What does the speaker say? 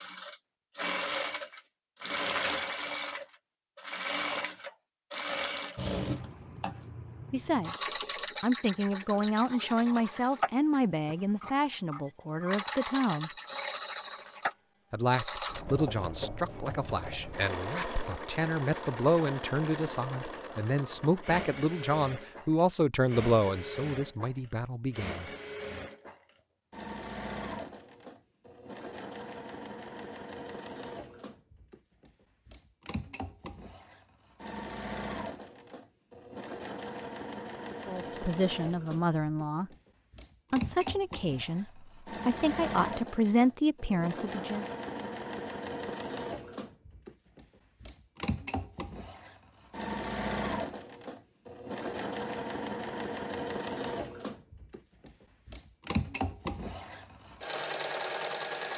Besides, I'm thinking of going out and showing myself and my bag in the fashionable quarter of the town. At last, Little John struck like a flash, and rap! The Tanner met the blow and turned it aside, and then smote back at Little John, who also turned the blow, and so this mighty battle began. False position of a mother-in-law. On such an occasion, I think I ought to present the appearance of a gentleman.